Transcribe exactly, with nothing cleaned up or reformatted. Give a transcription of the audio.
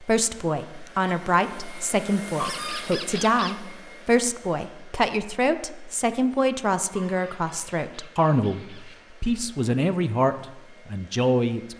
First boy, honor bright. Second boy, hope to die. First boy, cut your throat. Second boy, draws finger across throat. Carnival. Peace was in every heart, and joy its